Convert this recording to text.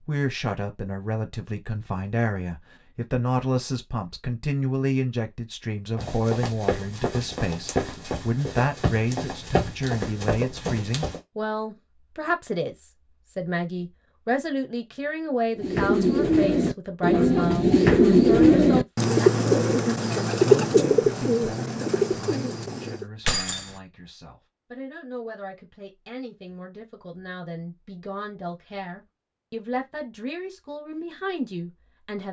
We're shut up in a relatively confined area. If the Nautilus's pumps continually injected streams of boiling water into this space, wouldn't that raise its temperature and delay its freezing? Well, perhaps it is, said Maggie, resolutely clearing away the clouds from her face with a bright smile, throwing herself generous man like yourself. But I don't know whether I could play anything more difficult now than Begone, Dull Care. You've left that dreary schoolroom behind you, and have